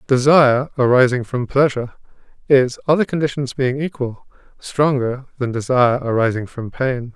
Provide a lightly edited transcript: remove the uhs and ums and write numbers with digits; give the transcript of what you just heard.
Desire arising from pleasure is, other conditions being equal, stronger than desire arising from pain.